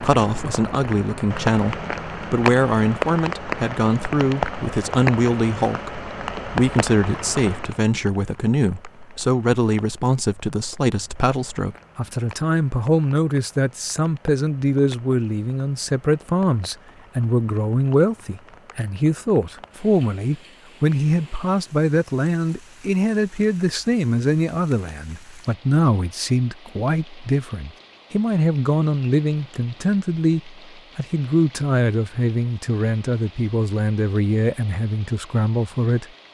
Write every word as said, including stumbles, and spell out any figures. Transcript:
Cutoff was an ugly-looking channel, but where our informant had gone through with its unwieldy hulk, we considered it safe to venture with a canoe, so readily responsive to the slightest paddle stroke. After a time, Pahom noticed that some peasant dealers were living on separate farms and were growing wealthy, and he thought, formerly, when he had passed by that land, it had appeared the same as any other land, but now it seemed quite different. He might have gone on living contentedly, but he grew tired of having to rent other people's land every year and having to scramble for it.